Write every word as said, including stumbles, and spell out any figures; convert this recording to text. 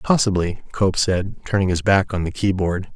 Possibly, Cope said, turning his back on the keyboard.